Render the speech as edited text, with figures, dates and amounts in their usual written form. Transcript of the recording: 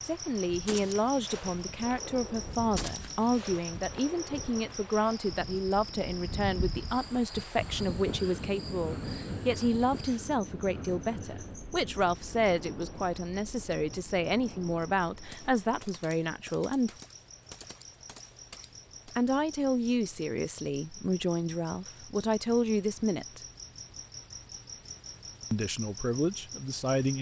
Secondly, he enlarged upon the character of her father, arguing that even taking it for granted that he loved her in return with the utmost affection of which he was capable, yet he loved himself a great deal better, which Ralph said it was quite unnecessary to say anything more about, as that was very natural, and I tell you seriously, rejoined Ralph, what I told you this minute. Additional privilege of deciding